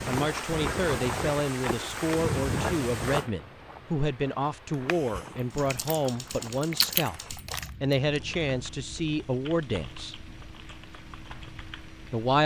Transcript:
On March 23rd, they fell in with a score or two of Redmen, who had been off to war and brought home but one scalp, and they had a chance to see a war dance. The wild